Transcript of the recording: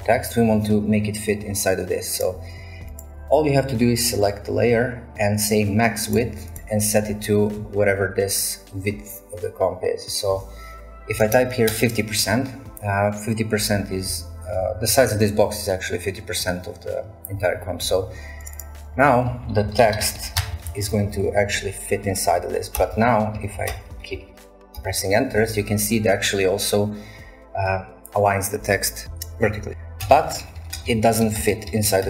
text, we want to make it fit inside of this. So all you have to do is select the layer and say max width and set it to whatever this width of the comp is. So if I type here 50%, 50% is the size of this box is actually 50% of the entire comp. So now the text is going to actually fit inside of this. But now if I keep pressing enter, you can see it actually also aligns the text vertically, but it doesn't fit inside